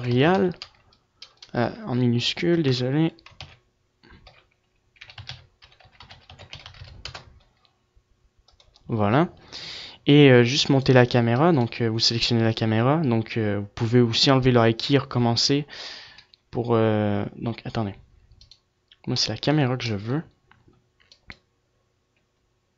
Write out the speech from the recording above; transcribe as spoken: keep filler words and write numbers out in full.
Real euh, en minuscule, désolé. Voilà. Et euh, juste monter la caméra, donc euh, vous sélectionnez la caméra, donc euh, vous pouvez aussi enlever le key, recommencer pour euh, donc attendez. Moi c'est la caméra que je veux.